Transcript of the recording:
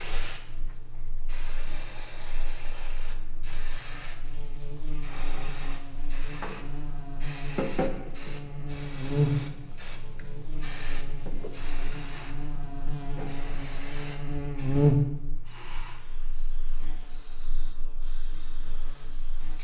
(no speech)